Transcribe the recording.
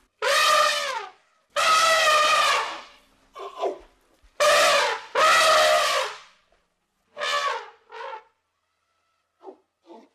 (no speech)